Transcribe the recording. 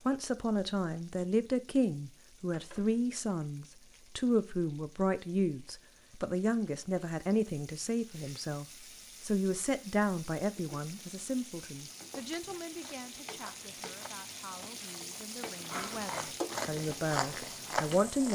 Once upon a time there lived a king who had 3 sons, 2 of whom were bright youths, but the youngest never had anything to say for himself, so he was set down by everyone as a simpleton. The gentleman began to chat with her about Halloween and the rainy weather. Telling the bird, "I want to know